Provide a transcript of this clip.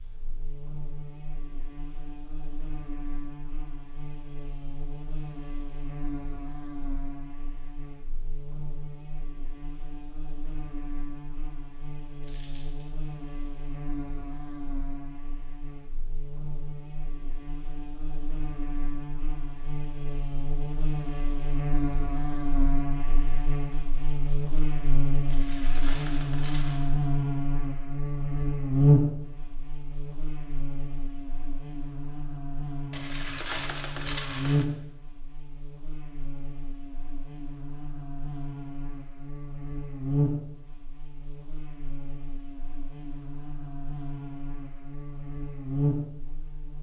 (no speech)